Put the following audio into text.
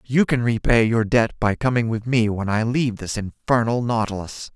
You can repay your debt by coming with me when I leave this infernal Nautilus.